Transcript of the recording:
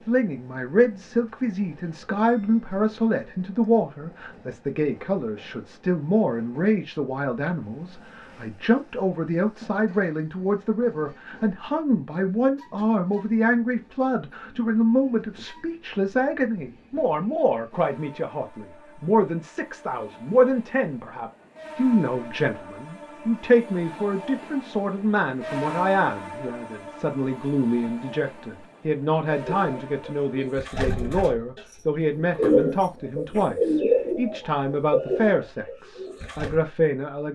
flinging my red silk visite and sky-blue parasolette into the water, lest the gay colors should still more enrage the wild animals, I jumped over the outside railing towards the river, and hung by one arm over the angry flood during a moment of speechless agony. "More, more!" cried Mitya hotly. "More than 6,000, more than 10, perhaps." "You know, gentlemen, you take me for a different sort of man from what I am," he added, suddenly gloomy and dejected. He had not had time to get to know the investigating lawyer, though he had met him and talked to him twice, each time about the fair sex, Agrafena